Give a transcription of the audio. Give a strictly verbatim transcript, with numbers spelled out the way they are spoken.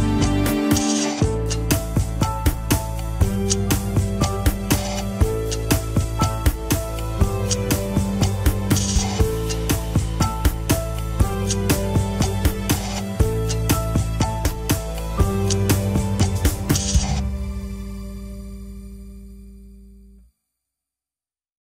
(no speech)